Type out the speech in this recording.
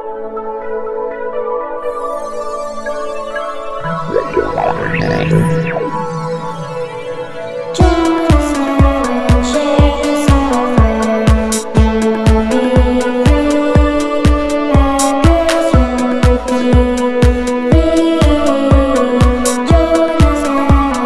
(no speech)